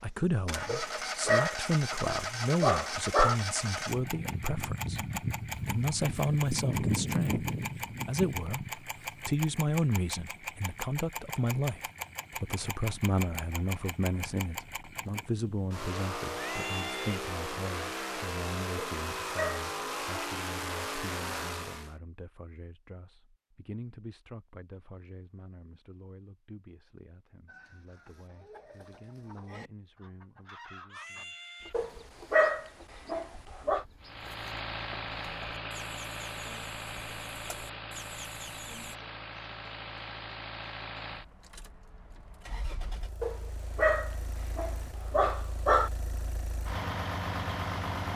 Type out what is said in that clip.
I could, however, select from the crowd no one whose opinion seemed worthy of preference, and thus I found myself constrained, as it were, to use my own reason in the conduct of my life. But the suppressed manner had enough of menace in it, not visible and presented, but indistinct and apparent, for the anxiety and desire after the idea of Madame Defarge's dress. Beginning to be struck by Defarge's manner, Mr. Lorry looked dubiously at him and led the way. He was again alone in his room of the previous night.